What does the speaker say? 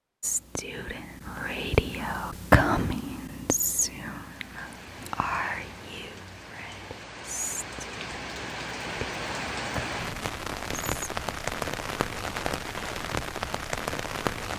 Student radio coming soon. Are you ready?